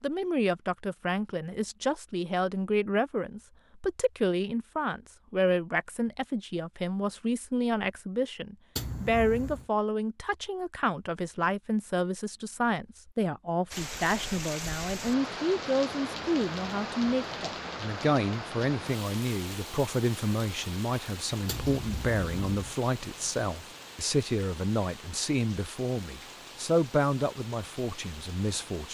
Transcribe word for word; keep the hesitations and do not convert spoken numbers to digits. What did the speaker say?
The memory of Doctor Franklin is justly held in great reverence, particularly in France, where a waxen effigy of him was recently on exhibition, bearing the following touching account of his life and services to science. They are awfully fashionable now, and only three girls in school know how to make them. And again, for anything I knew, the proffered information might have some important bearing on the flight itself. I sit here of a night and see him before me, so bound up with my fortunes and misfortunes.